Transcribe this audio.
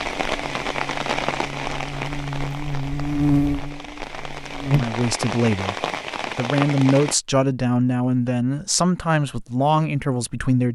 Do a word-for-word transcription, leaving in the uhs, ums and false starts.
My wasted lady. The random notes jotted down now and then, sometimes with long intervals between their